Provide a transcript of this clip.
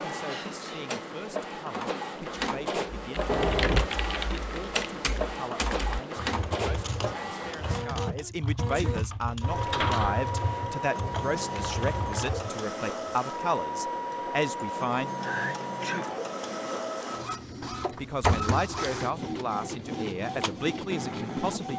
So just seeing the first color, which traits begin to appear. It ought to be the color of finest water, most transparent skies, in which vapors are not arrived to that grossness requisite to reflect other colors, as we find, because when light goes out of glass into air as obliquely as it can possibly